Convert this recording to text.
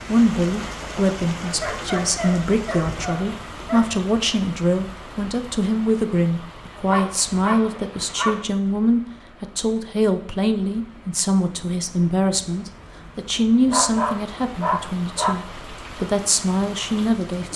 One boy, who had been conspicuous in the brickyard trouble, after watching a drill, went up to him with a grin, a quiet smile of that astute young woman had told Hale plainly, and somewhat to his embarrassment, that she knew something had happened between the two, but that smile she never gave